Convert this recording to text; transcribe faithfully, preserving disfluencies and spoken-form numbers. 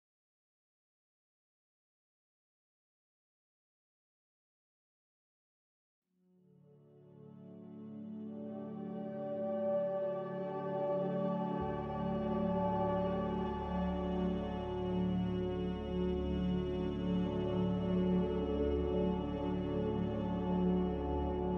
(no speech)